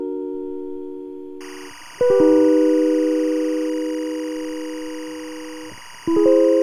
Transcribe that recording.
(no speech)